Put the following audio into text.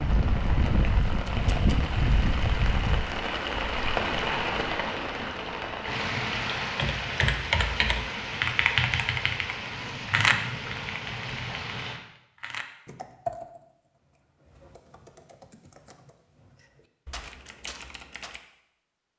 (no speech)